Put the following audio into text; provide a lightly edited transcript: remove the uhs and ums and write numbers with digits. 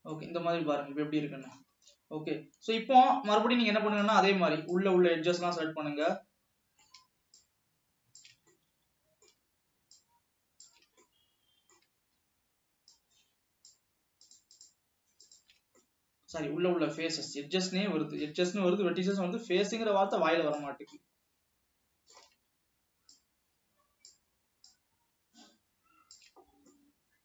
okay இந்த மாதிரி பாருங்க இப்போ எப்படி இருக்குன்னு ஓகே சோ இப்போ மறுபடியும் நீங்க என்ன பண்ணுங்கன்னா அதே மாதிரி உள்ள எட்ஜஸ்லாம் செலக்ட் பண்ணுங்க சாரி உள்ள ஃபேसेस எட்ஜஸ்னே வருது வெர்டிசஸ் வந்து ஃபேஸ்ங்கற வார்த்தை வாயில வர மாட்டேங்குது